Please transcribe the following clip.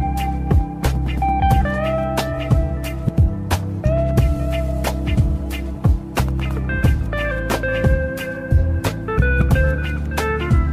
(no speech)